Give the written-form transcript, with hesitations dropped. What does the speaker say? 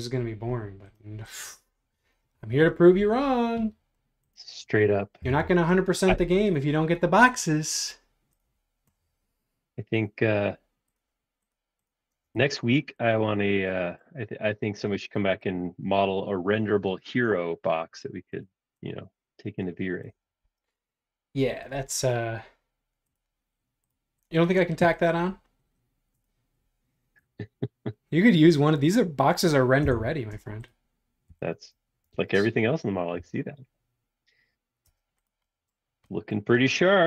This is going to be boring, but I'm here to prove you wrong. Straight up. You're not going to 100% the game if you don't get the boxes. I think next week I want a. I think somebody should come back and model a renderable hero box that we could, you know, take into V-Ray. Yeah, that's. You don't think I can tack that on? You could use one of these. Boxes are render ready, my friend. That's like everything else in the model. I see that. Looking pretty sharp.